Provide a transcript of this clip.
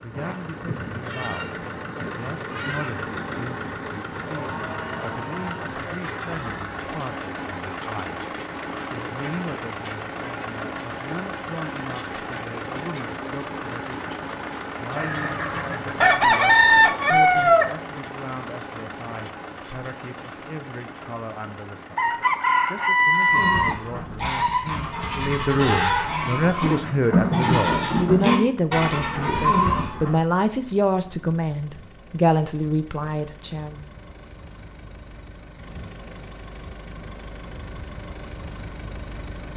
began becoming loud. The grass acknowledged his beauty, his trees, but again he struggled with sparkles in his eyes. Renewables but none strong enough to where the woman dropped to the seashore, smiling as the ship neared, serpents as big round as their tide, parakeets of every color under the sun. Just as the messenger brought him to leave the room, the rap was heard at the door. "You do not need the water, Princess, but my life is yours to command," gallantly replied Cham.